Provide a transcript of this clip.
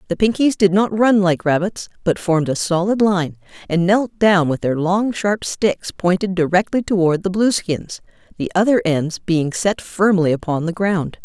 The Pinkies did not run like rabbits, but formed a solid line and knelt down with their long, sharp sticks pointed directly toward the Blueskins, the other ends being set firmly upon the ground.